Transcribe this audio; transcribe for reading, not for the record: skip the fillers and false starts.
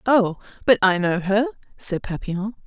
"Oh, but I know her," said Papillon.